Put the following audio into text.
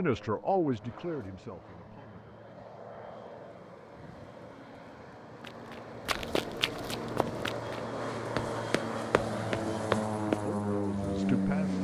Minister always declared himself an opponent. To pass